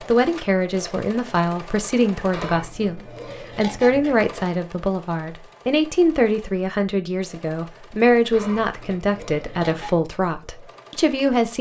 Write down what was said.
The wedding carriages were in the file proceeding toward the Bastille, and skirting the right side of the boulevard. In 1833, 100 years ago, marriage was not conducted at a full trot. Each of you has seen